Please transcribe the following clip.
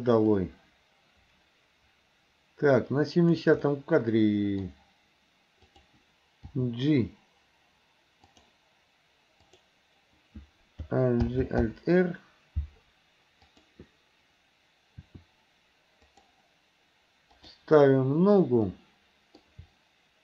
долой. Так, на 70-м кадре G, Alt R, ставим ногу